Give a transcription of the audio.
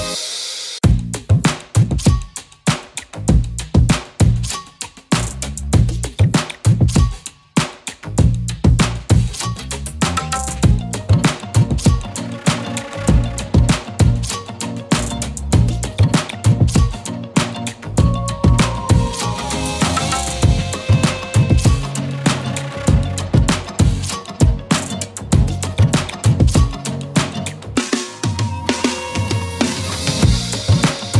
(no speech)